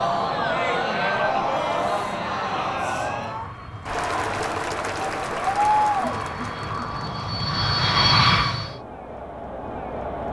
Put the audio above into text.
(no speech)